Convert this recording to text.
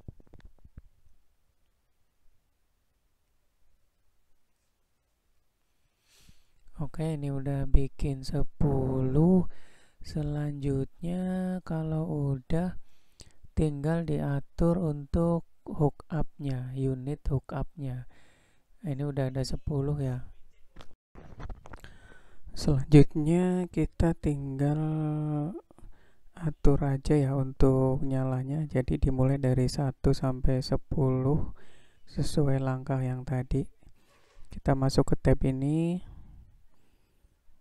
Oke, ini udah bikin 10. Selanjutnya kalau udah, tinggal diatur untuk hookup-nya, unit hookup-nya. Ini udah ada 10 ya. Selanjutnya kita tinggal atur aja ya untuk nyalanya. Jadi dimulai dari 1 sampai 10 sesuai langkah yang tadi. Kita masuk ke tab ini.